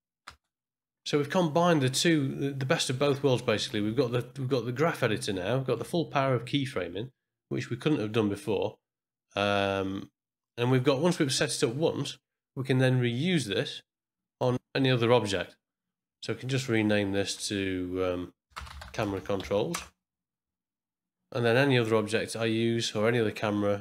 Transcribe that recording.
So we've combined the best of both worlds basically. We've got the graph editor now. We've got the full power of keyframing, which we couldn't have done before. And we've got, once we've set it up once, we can then reuse this on any other object. So we can just rename this to camera controls. And then any other object I use, or any other camera,